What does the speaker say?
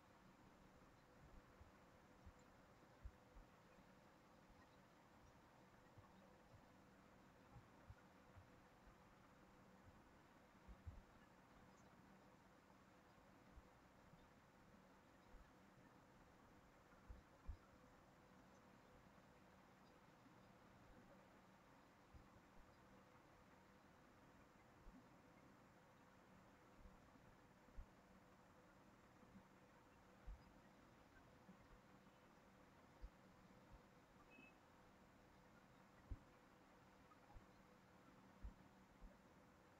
(no speech)